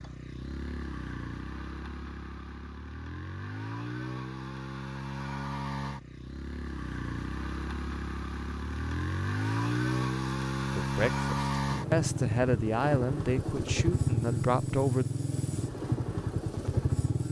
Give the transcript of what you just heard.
For breakfast. Just ahead of the island, they quit shooting and dropped over